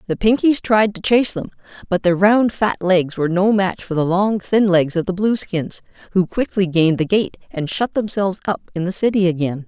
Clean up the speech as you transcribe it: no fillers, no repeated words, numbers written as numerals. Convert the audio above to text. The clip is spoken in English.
The Pinkies tried to chase them, but their round, fat legs were no match for the long, thin legs of the Blueskins, who quickly gained the gate and shut themselves up in the city again.